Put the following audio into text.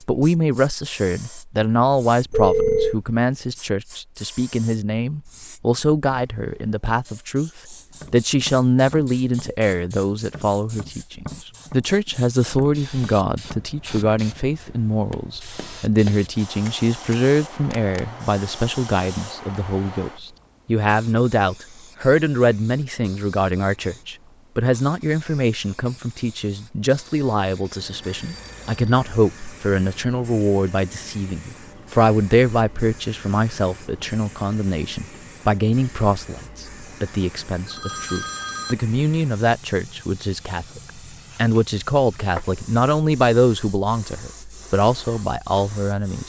But we may rest assured that an all-wise Providence, who commands his church to speak in his name, will so guide her in the path of truth that she shall never lead into error those that follow her teachings. The church has authority from God to teach regarding faith and morals, and in her teaching she is preserved from error by the special guidance of the Holy Ghost. You have, no doubt, heard and read many things regarding our church, but has not your information come from teachers justly liable to suspicion? I could not hope for an eternal reward by deceiving you, for I would thereby purchase for myself eternal condemnation by gaining proselytes at the expense of truth. The communion of that church which is Catholic, and which is called Catholic not only by those who belong to her, but also by all her enemies,